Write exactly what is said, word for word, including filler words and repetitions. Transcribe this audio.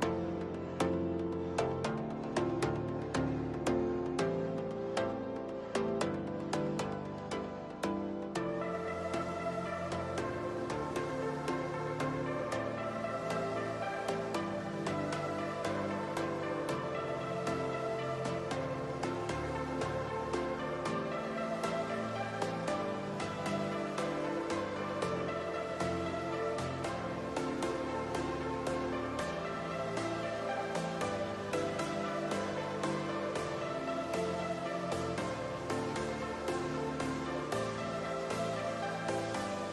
(no speech)